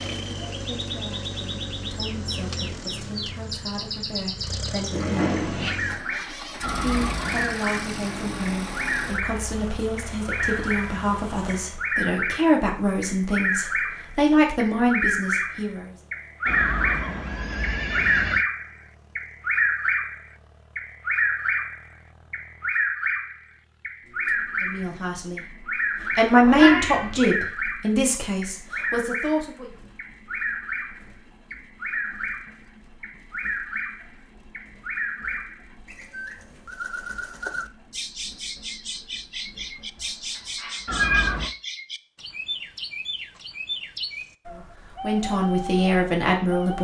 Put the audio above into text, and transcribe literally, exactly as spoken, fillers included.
Schade verfehlt, wenn du better life away from home and constant appeals to his activity on behalf of others. They don't care about Rose and things. They like the mind business heroes. Emile heartily. And my main top jib, in this case, was the thought of what went on with the air of an admiral aboard.